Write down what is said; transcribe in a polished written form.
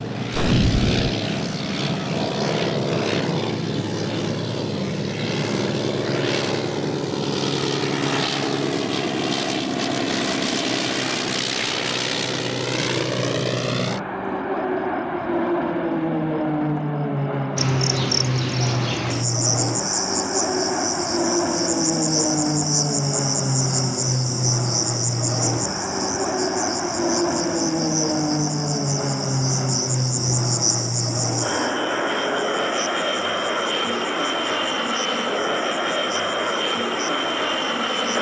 (no speech)